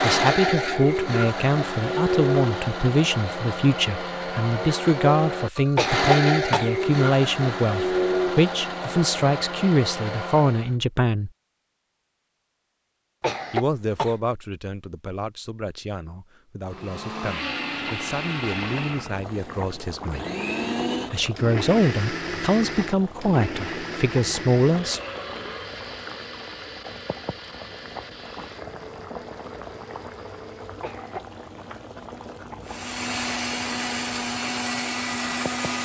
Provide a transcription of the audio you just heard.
was happy to have thought may account for the utter want of provision for the future, and the disregard for things pertaining to the accumulation of wealth, which often strikes curiously the foreigner in Japan. He was therefore about to return to the Palazzo Bracciano without loss of time, when suddenly a luminous idea crossed his mind. As she grows older, colors become quieter, figures smaller,